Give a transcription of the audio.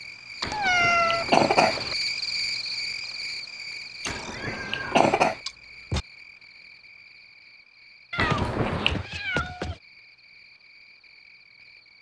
(no speech)